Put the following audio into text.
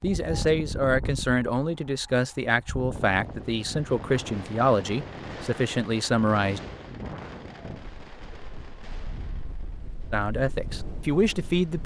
These essays are concerned only to discuss the actual fact that the central Christian theology, sufficiently summarized, sound ethics. If you wish to feed the